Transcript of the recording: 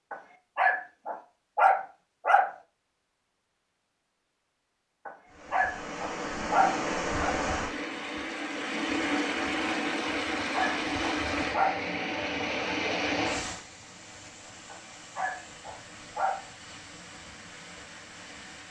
(no speech)